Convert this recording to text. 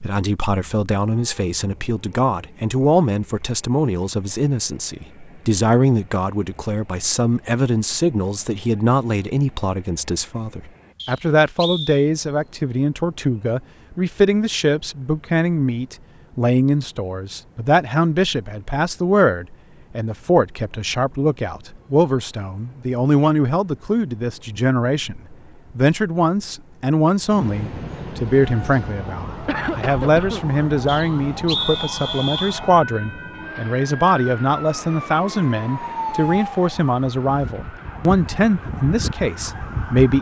But Antipater fell down on his face and appealed to God and to all men for testimonials of his innocency, desiring that God would declare by some evident signals that he had not laid any plot against his father. After that followed days of activity in Tortuga, refitting the ships, boucanning meat, laying in stores. But that hound bishop had passed the word, and the fort kept a sharp lookout. Wolverstone, the only one who held the clue to this degeneration, ventured once, and once only, to beard him frankly about it. I have letters from him desiring me to equip a supplementary squadron and raise a body of not less than 1,000 men to reinforce him on his arrival. 1/10 in this case may be